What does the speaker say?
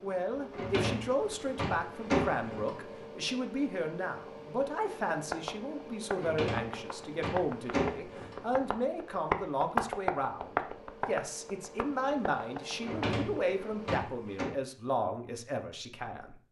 Well, if she drove straight back from Cranbrook, she would be here now. But I fancy she won't be so very anxious to get home today, and may come the longest way round. Yes, it's in my mind she will keep away from Dapplemere as long as ever she can.